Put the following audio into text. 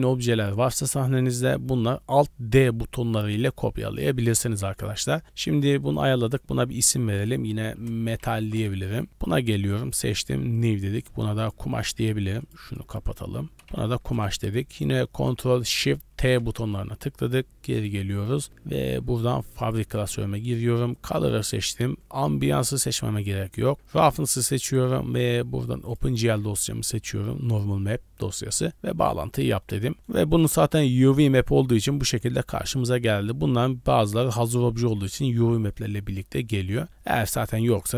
objeler varsa sahnenizde bunlar Alt D butonları ile kopyalayabilirsiniz arkadaşlar. Şimdi bunu ayarladık. Buna bir isim verelim. Yine metal diyebilirim. Buna geliyorum. Seçtim. New dedik. Buna da kumaş diyebilirim. Şunu kapatalım. Buna da kumaş dedik. Yine Ctrl Shift T butonlarına tıkladık. Geri geliyoruz ve buradan fabrikasyon giriyorum. Color'ı seçtim. Ambiyansı seçmeme gerek yok. Roughness'ı seçiyorum ve buradan OpenGL dosyamı seçiyorum. Normal Map dosyası ve bağlantıyı yap dedim. Ve bunun zaten UV Map olduğu için bu şekilde karşımıza geldi. Bunların bazıları hazır obje olduğu için UV Map'lerle birlikte geliyor. Eğer zaten yoksa